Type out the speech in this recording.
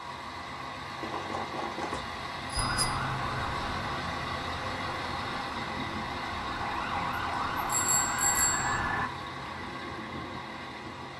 (no speech)